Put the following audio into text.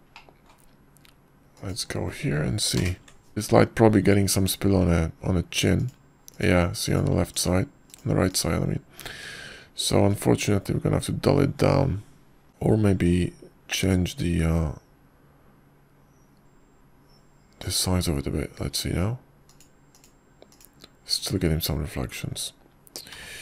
Let's go here and see. This light probably getting some spill on a chin. Yeah, see on the left side, on the right side, I mean. So unfortunately, we're gonna have to dull it down, or maybe change the size of it a bit. Let's see now. Still getting some reflections.